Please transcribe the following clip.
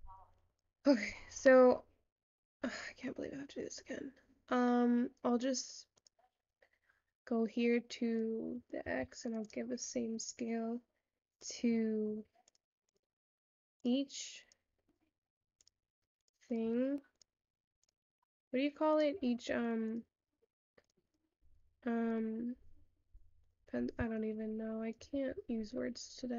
Okay, so I can't believe I have to do this again. I'll just go here to the X and I'll give the same scale to each thing. What do you call it? Each I don't even know. I can't use words today.